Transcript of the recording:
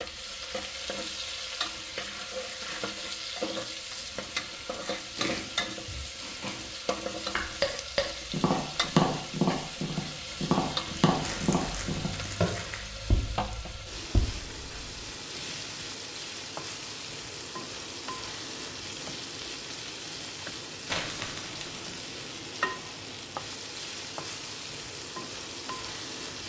(no speech)